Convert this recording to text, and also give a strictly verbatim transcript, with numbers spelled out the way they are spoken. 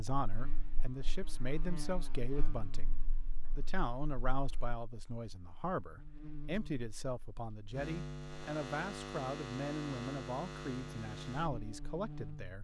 his honor, and the ships made themselves gay with bunting. The town, aroused by all this noise in the harbor, emptied itself upon the jetty, and a vast crowd of men and women of all creeds and nationalities collected there